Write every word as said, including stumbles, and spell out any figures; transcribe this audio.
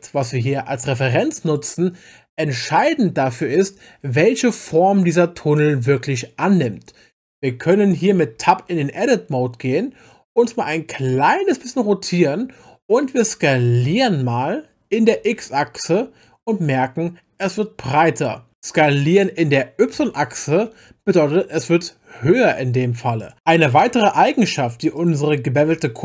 was wir hier als Referenz nutzen, entscheidend dafür ist, welche Form dieser Tunnel wirklich annimmt. Wir können hier mit Tab in den Edit-Mode gehen, uns mal ein kleines bisschen rotieren und wir skalieren mal in der X-Achse und merken, es wird breiter. Skalieren in der Y-Achse bedeutet, es wird höher in dem Falle. Eine weitere Eigenschaft, die unsere gebevelte